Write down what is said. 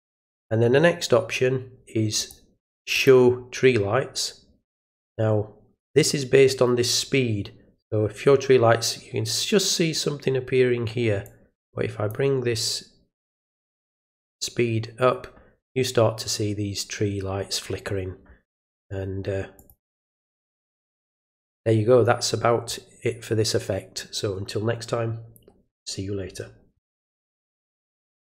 And then the next option is show tree lights. Now this is based on this speed. So if show tree lights, you can just see something appearing here. But if I bring this speed up, you start to see these tree lights flickering. And there you go, that's about it for this effect. So until next time, see you later.